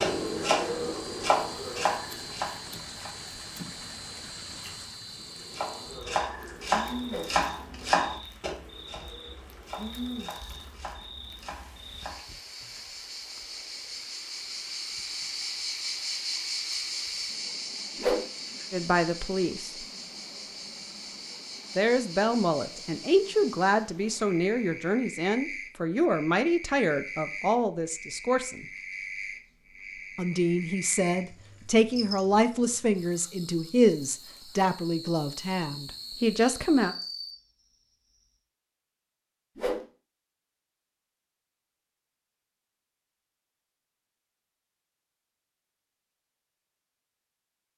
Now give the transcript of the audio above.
By the police. There's Belle Mullet, and ain't you glad to be so near your journey's end? For you are mighty tired of all this discoursing. Undine, he said, taking her lifeless fingers into his dapperly gloved hand. He had just come out.